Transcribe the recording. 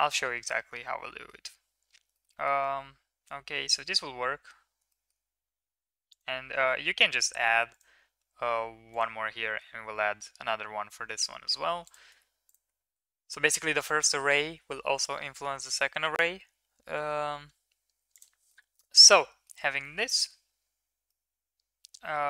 I'll show you exactly how we'll do it. Okay, so this will work, and you can just add one more here, and we'll add another one for this one as well. So basically the first array will also influence the second array. So having this,